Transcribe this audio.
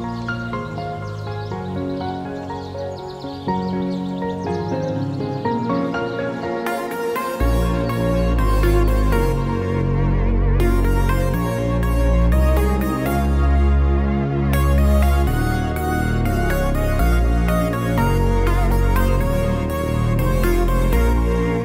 (no speech)